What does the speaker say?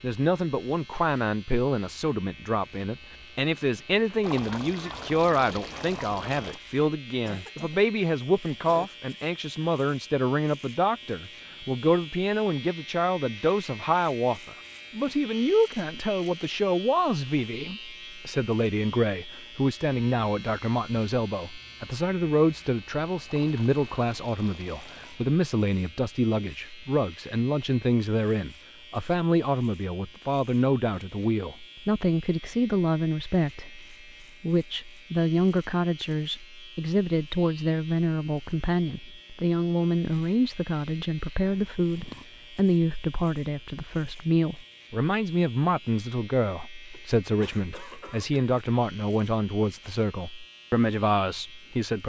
There's nothing but one quinine pill and a Sodamint drop in it. And if there's anything in the music cure, I don't think I'll have it filled again. If a baby has whooping cough, an anxious mother, instead of ringing up the doctor, will go to the piano and give the child a dose of Hiawatha. But even you can't tell what the show was, Vivi, said the lady in gray, who was standing now at Dr. Martineau's elbow. At the side of the road stood a travel-stained middle-class automobile, with a miscellany of dusty luggage, rugs, and luncheon things therein. A family automobile with the father no doubt at the wheel. Nothing could exceed the love and respect which the younger cottagers exhibited towards their venerable companion. The young woman arranged the cottage and prepared the food, and the youth departed after the first meal. "Reminds me of Martin's little girl," said Sir Richmond, as he and Dr. Martineau went on towards the circle. "Image of ours," he said